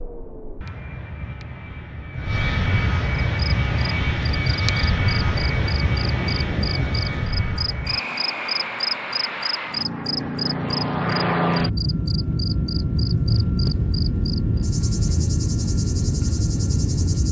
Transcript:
(no speech)